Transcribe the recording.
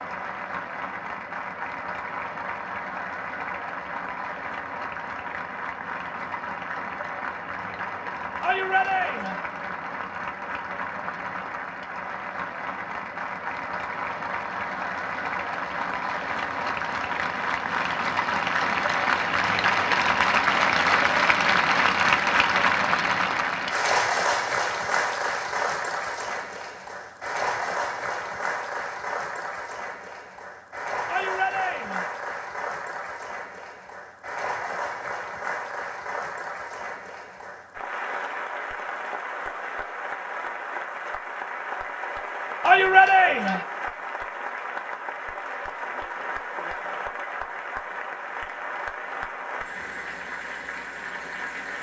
Are you ready? Are you ready?